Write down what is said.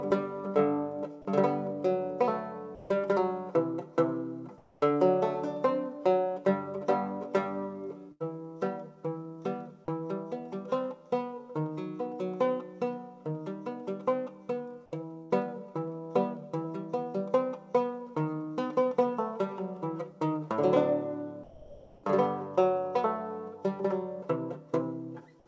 (no speech)